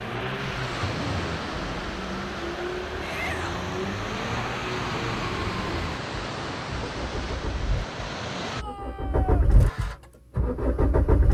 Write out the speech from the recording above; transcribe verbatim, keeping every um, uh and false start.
(no speech)